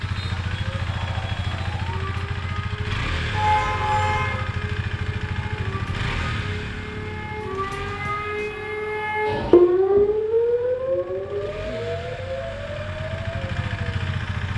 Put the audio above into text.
(no speech)